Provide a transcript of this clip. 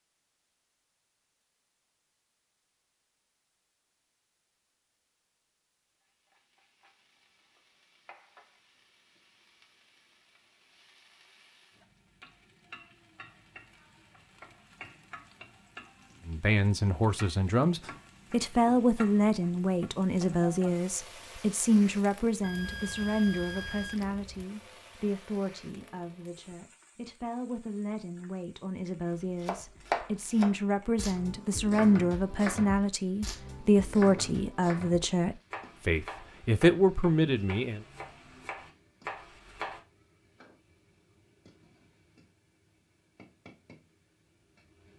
Bands and horses and drums. It fell with a leaden weight on Isabel's ears. It seemed to represent the surrender of a personality, the authority of the church. It fell with a leaden weight on Isabel's ears. It seemed to represent the surrender of a personality, the authority of the church. Faith, if it were permitted me and...